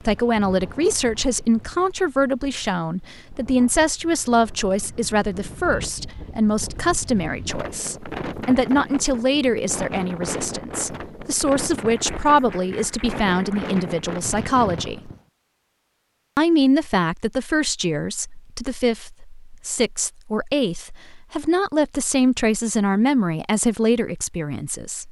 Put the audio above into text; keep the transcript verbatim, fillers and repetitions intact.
Psychoanalytic research has incontrovertibly shown that the incestuous love choice is rather the first and most customary choice, and that not until later is there any resistance, the source of which probably is to be found in the individual psychology. I mean the fact that the first years, to the fifth, sixth, or eighth, have not left the same traces in our memory as have later experiences.